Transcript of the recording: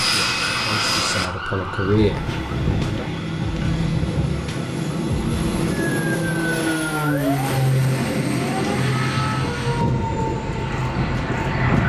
once you decide upon a career in Rwanda.